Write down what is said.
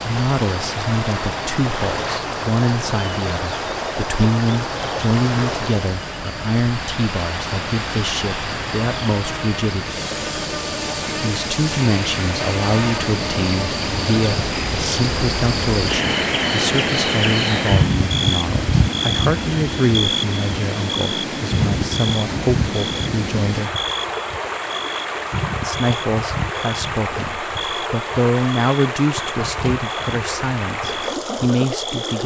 The nautilus is made up of two hulls, one inside the other. Between them, joining them together, are iron T-bars that give this ship the utmost rigidity. These two dimensions allow you to obtain, via a simple calculation, the surface area and volume of the nautilus. "I heartily agree with you, my dear uncle," was my somewhat hopeful rejoinder. Sniffles has spoken, but though now reduced to a state of utter silence, he may speak again.